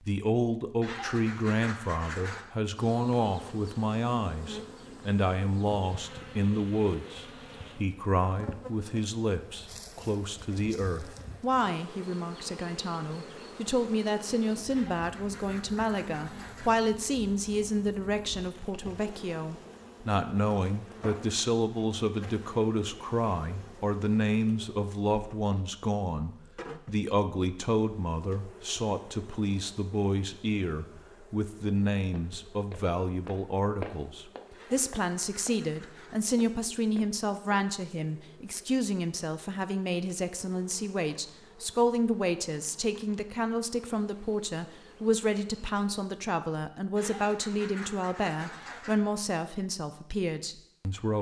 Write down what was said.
The old oak tree grandfather has gone off with my eyes, and I am lost in the woods, he cried with his lips close to the earth. Why, he remarked to Gaetano, you told me that Signor Sinbad was going to Malaga, while it seems he is in the direction of Porto Vecchio. Not knowing that the syllables of a Dakota's cry are the names of loved ones gone, the ugly toad mother sought to please the boy's ear with the names of valuable articles. This plan succeeded, and Signor Pastrini himself ran to him, excusing himself for having made His Excellency wait, scolding the waiters, taking the candlestick from the porter, who was ready to pounce on the traveller and was about to lead him to Albert, when Morcerf himself appeared.